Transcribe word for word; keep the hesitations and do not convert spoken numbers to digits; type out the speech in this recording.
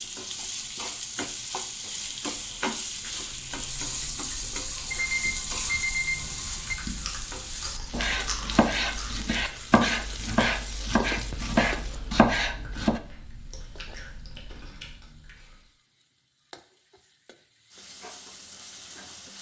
(no speech)